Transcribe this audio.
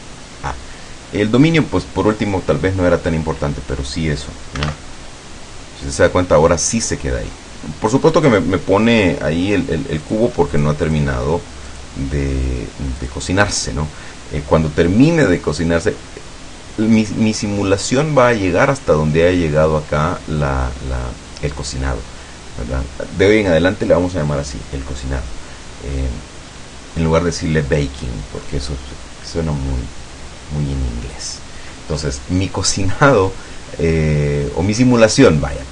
El dominio, pues por último, tal vez no era tan importante, pero sí eso, ¿no? Si se da cuenta, ahora sí se queda ahí. Por supuesto que me pone ahí el cubo porque no ha terminado de cocinarse, ¿no? Cuando termine de cocinarse, mi simulación va a llegar hasta donde ha llegado acá el cocinado, ¿verdad? De hoy en adelante le vamos a llamar así, el cocinado, en lugar de decirle baking, porque eso suena muy en inglés. Entonces mi cocinado o mi simulación, vaya,